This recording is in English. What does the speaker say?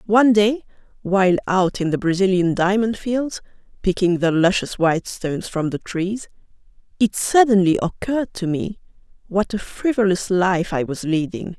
One day, while out in the Brazilian diamond fields, picking the luscious white stones from the trees, it suddenly occurred to me what a frivolous life I was leading.